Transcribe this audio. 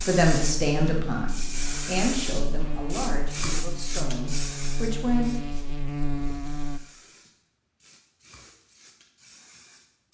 for them to stand upon, and showed them a large heap of stones, which went